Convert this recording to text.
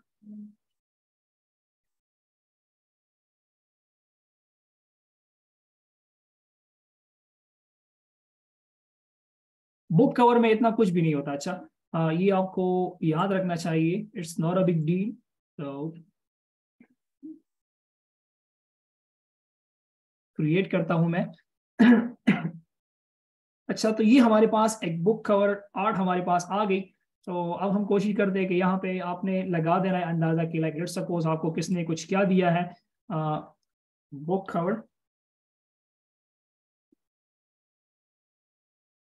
Book cover में इतना कुछ भी नहीं होता। अच्छा ये आपको याद रखना चाहिए, it's not a big deal. तो क्रिएट करता हूं मैं। अच्छा तो ये हमारे पास एक बुक कवर आर्ट हमारे पास आ गई। तो अब हम कोशिश करते हैं कि यहाँ पे आपने लगा देना है अंदाजा कि लाइक लेट्स सपोज आपको किसने कुछ क्या दिया है, बुक कवर।